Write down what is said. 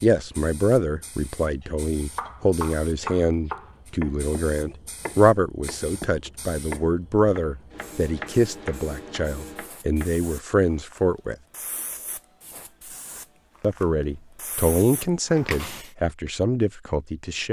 "Yes, my brother," replied Toline, holding out his hand to little Grant. Robert was so touched by the word brother that he kissed the black child, and they were friends forthwith. Supper ready. Toline consented, after some difficulty, to share